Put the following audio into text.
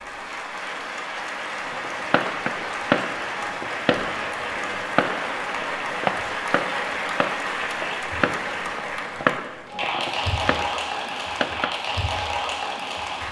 (no speech)